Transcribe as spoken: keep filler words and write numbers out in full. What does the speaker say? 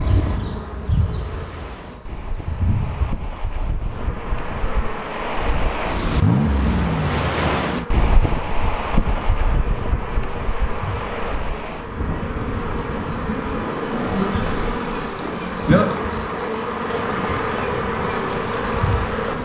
Yuk.